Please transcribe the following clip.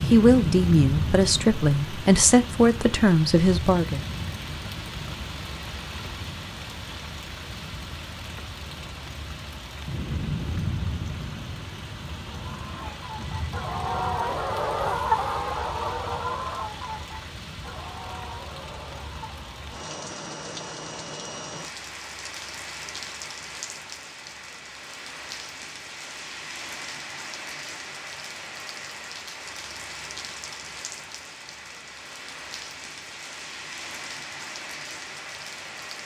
he will deem you but a stripling, and set forth the terms of his bargain.